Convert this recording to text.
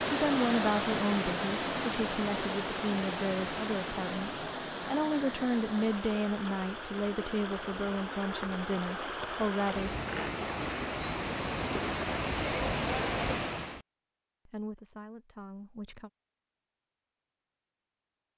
She then went about her own business, which was connected with the cleaning of various other apartments, and only returned at midday and at night to lay the table for Berwin's luncheon and dinner, or rather, and with a silent tongue which